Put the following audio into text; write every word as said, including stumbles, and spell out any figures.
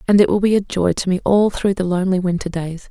and it will be a joy to me all through the lonely winter days.